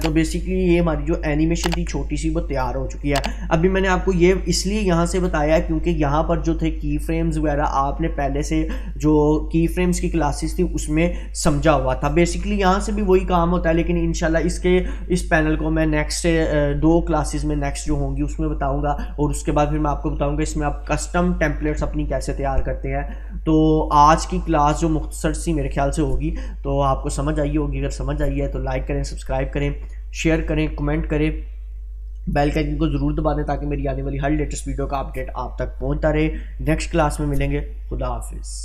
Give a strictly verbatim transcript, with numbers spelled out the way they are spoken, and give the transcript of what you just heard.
तो बेसिकली ये हमारी जो एनिमेशन थी छोटी सी वो तैयार हो चुकी है। अभी मैंने आपको ये इसलिए यहाँ से बताया है क्योंकि यहाँ पर जो थे की फ्रेम्स वगैरह आपने पहले से जो की फ्रेम्स की क्लासेस थी उसमें समझा हुआ था। बेसिकली यहाँ से भी वही काम होता है, लेकिन इंशाल्लाह इसके इस पैनल को मैं नेक्स्ट दो क्लासेस में नेक्स्ट जो होंगी उसमें बताऊँगा, और उसके बाद फिर मैं आपको बताऊँगा इसमें आप कस्टम टेम्पलेट्स अपनी कैसे तैयार करते हैं। तो आज की क्लास जो मुख्तसर सी मेरे ख्याल से होगी तो आपको समझ आई होगी। अगर समझ आई है तो लाइक करें, सब्सक्राइब करें, शेयर करें, कमेंट करें, बेल आइकन को ज़रूर दबा दें ताकि मेरी आने वाली हर लेटेस्ट वीडियो का अपडेट आप तक पहुंचता रहे। नेक्स्ट क्लास में मिलेंगे। खुदा हाफिज़।